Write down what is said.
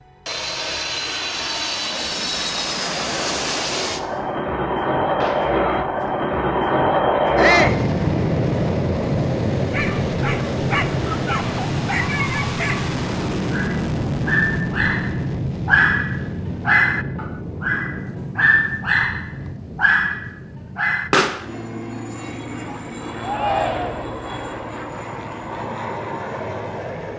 (no speech)